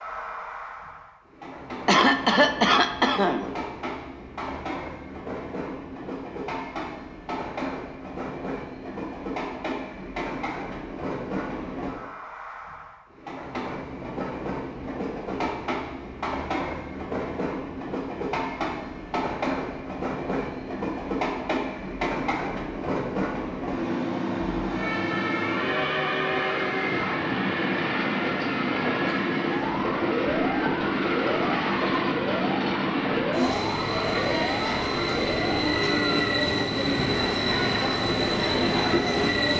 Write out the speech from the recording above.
(no speech)